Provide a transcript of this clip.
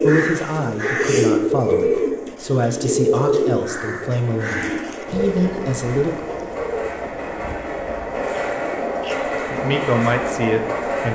and with his eye he could not follow it, so as to see aught else than Flame alone, even as a little Miko might see it in